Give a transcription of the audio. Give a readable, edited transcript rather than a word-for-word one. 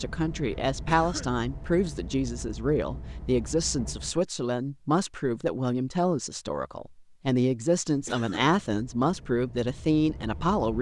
A country as Palestine proves that Jesus is real, the existence of Switzerland must prove that William Tell is historical, and the existence of an Athens must prove that Athene and Apollo